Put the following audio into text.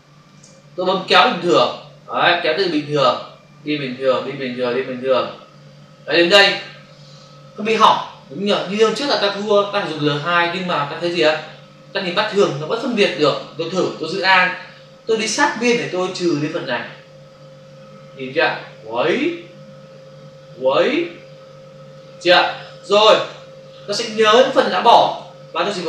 Tôi bấm kéo bình thường. Đấy, kéo từ bình thường, đi bình thường, đi bình thường, đi bình thường. Đấy, đến đây không bị hỏng. Đúng nhỉ? Như hôm trước là ta thua, ta dùng L2 nhưng mà ta thấy gì ạ? Ta nhìn bắt thường nó vẫn phân biệt được. Tôi thử, tôi giữ an, tôi đi sát biên để tôi trừ đến phần này. Nhìn chưa? Quấy chưa? Rồi, ta sẽ nhớ những phần đã bỏ và tôi chỉ